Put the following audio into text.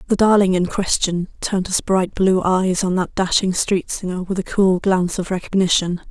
The darling in question turned his bright blue eyes on that dashing street singer with a cool glance of recognition.